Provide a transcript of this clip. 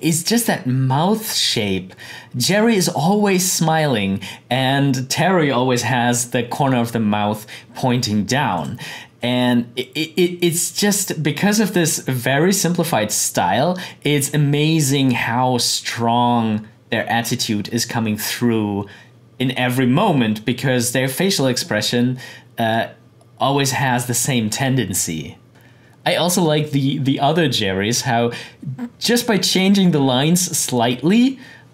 is just that mouth shape. Jerry is always smiling and Terry always has the corner of the mouth pointing down. And it's just because of this very simplified style, it's amazing how strong their attitude is coming through in every moment, because their facial expression always has the same tendency. I also like the other Jerrys, how just by changing the lines slightly,